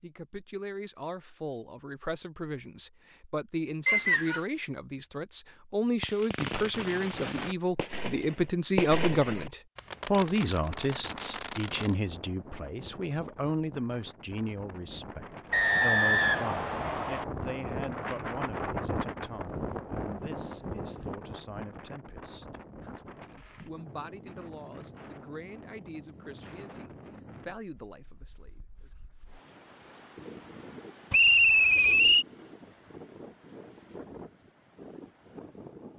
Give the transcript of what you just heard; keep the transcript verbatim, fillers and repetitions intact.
The capitularies are full of repressive provisions, but the incessant reiteration of these threats only shows the perseverance of the evil and the impotency of the government. For these artists, each in his due place, we have only the most genial respect. Almost five, yet they had but one of these at a time, and this is thought a sign of tempest. Constantine, who embodied in the laws the grand ideas of Christianity, valued the life of a slave as